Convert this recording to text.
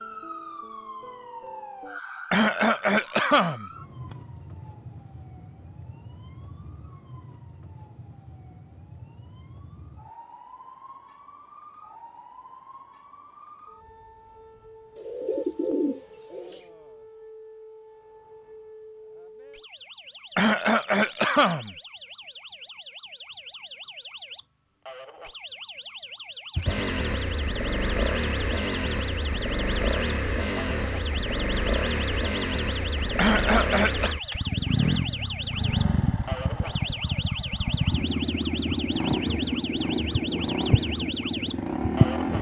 (no speech)